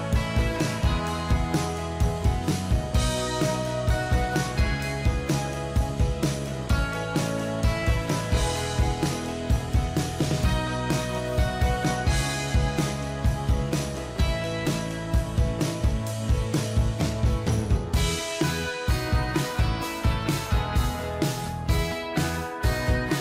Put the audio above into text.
(no speech)